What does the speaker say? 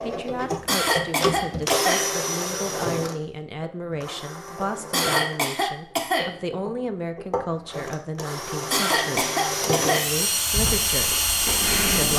Patriotic art students have discussed with mingled irony and admiration the Boston domination of the only American culture of the 19th century, namely literature.